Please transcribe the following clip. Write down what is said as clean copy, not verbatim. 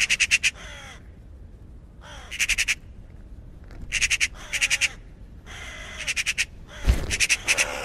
(no speech)